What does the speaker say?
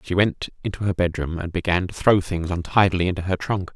She went into her bedroom and began to throw things untidily into her trunk.